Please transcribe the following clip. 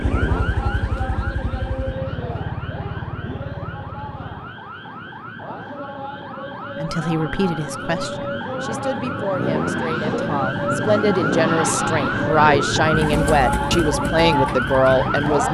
Until he repeated his question. She stood before him, straight and tall, splendid in generous strength, her eyes shining and wet. She was playing with the girl and was